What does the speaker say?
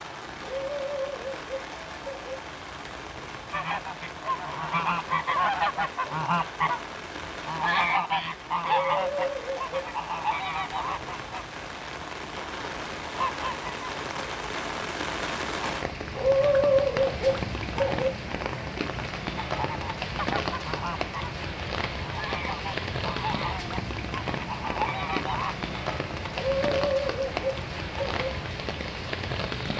(no speech)